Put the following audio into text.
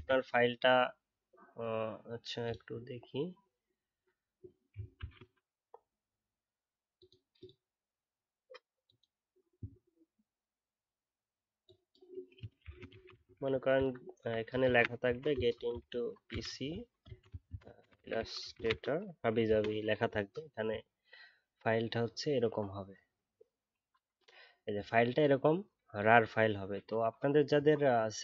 আপনার ফাইলটা আচ্ছা একটু দেখি। মনে করেন এখানে লেখা থাকবে গেট ইনটু পিসি ইলাস্ট্রেটর হাবিজাবি লেখা থাকবে। এখানে ফাইলটা হচ্ছে এরকম হবে, এই যে ফাইলটা এরকম রার ফাইল হবে। তো আপনাদের যাদের